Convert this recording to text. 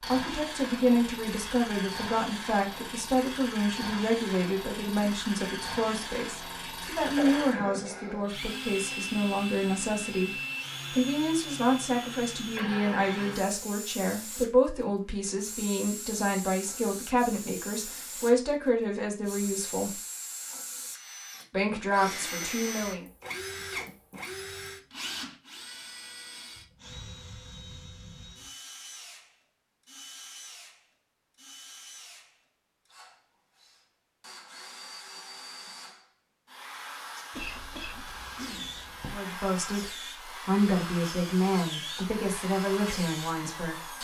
Architects are beginning to rediscover the forgotten fact that the stud of a room should be regulated by the dimensions of its floor space, so that in the newer houses the dwarf bookcase is no longer a necessity. Convenience was not sacrificed to beauty in either desk or chair, but both the old pieces, being designed by skilled cabinet makers, were as decorative as they were useful. Bank drafts for $2 million. Boasted. I'm gonna be a big man, the biggest that ever lived here in Winesburg.